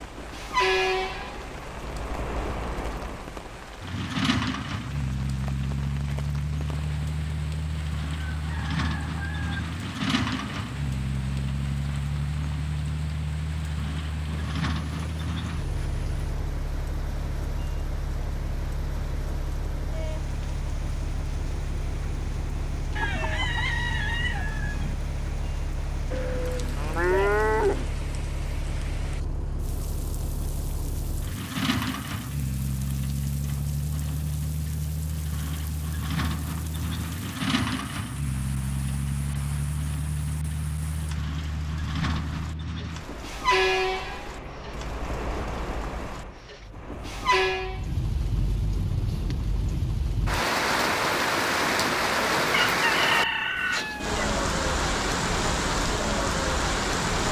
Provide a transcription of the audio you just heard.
(no speech)